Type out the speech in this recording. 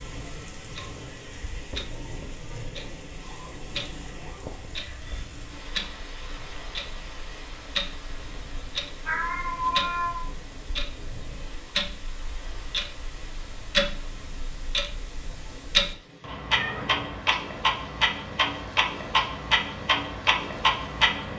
(no speech)